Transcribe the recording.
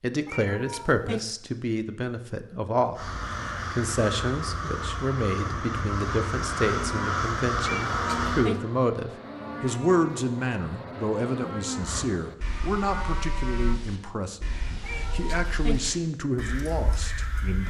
It declared its purpose to be the benefit of all. Concessions which were made between the different states in the convention proved the motive. His words and manner, though evidently sincere, were not particularly impressive. He actually seemed to have lost in